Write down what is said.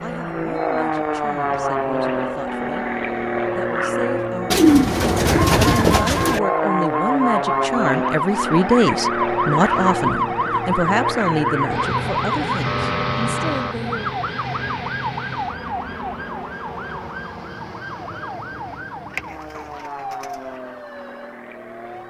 I have one magic charm, said Rosalie thoughtfully, that will save our lives. I am allowed to work only one magic charm every 3 days, not oftener, and perhaps I'll need the magic for other things. Instead, they will...